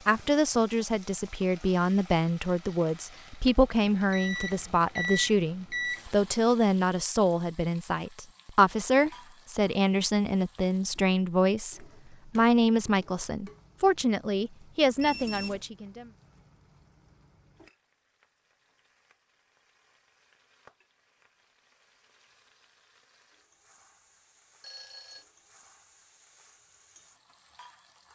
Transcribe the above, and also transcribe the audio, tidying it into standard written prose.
After the soldiers had disappeared beyond the bend toward the woods, people came hurrying to the spot of the shooting, though till then not a soul had been in sight. "Officer," said Anderson in a thin, strained voice, "my name is Michelson." Fortunately, he has nothing on which he can demonstrate.